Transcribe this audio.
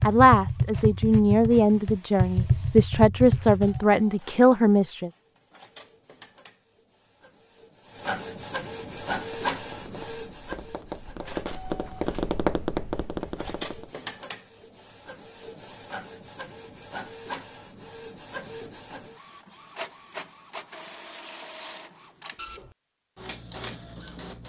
At last, as they drew near the end of the journey, this treacherous servant threatened to kill her mistress.